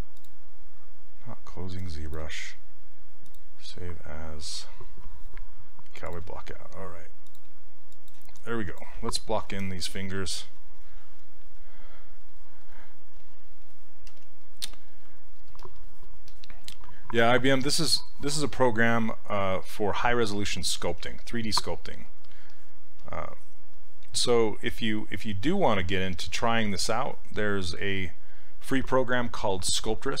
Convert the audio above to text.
Not closing ZBrush. Save as Cowboy Blockout. Alright. There we go. Let's block in these fingers. Yeah, IBM, this is a program for high resolution sculpting, 3D sculpting. So if you do want to get into trying this out, there's a free program called Sculptris.